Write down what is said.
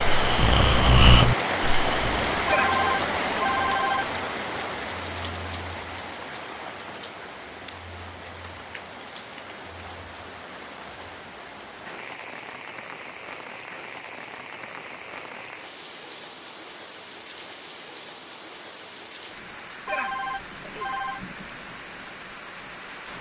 (no speech)